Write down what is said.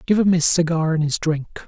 Give him his cigar and his drink.